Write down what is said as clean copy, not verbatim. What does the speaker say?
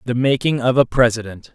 The making of a president.